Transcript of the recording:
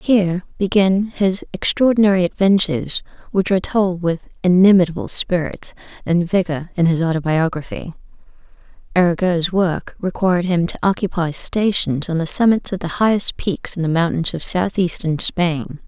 Here begin his extraordinary adventures, which are told with inimitable spirit and vigor in his autobiography. Arago's work required him to occupy stations on the summits of the highest peaks in the mountains of southeastern Spain.